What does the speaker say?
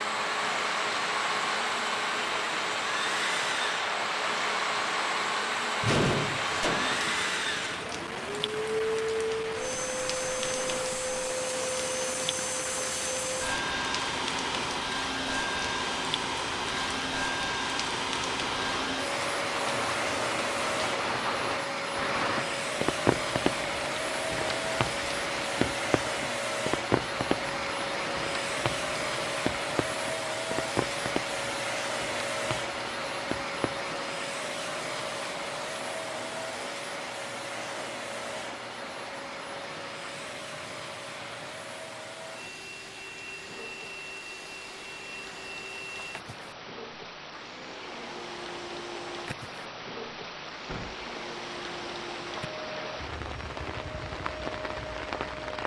(no speech)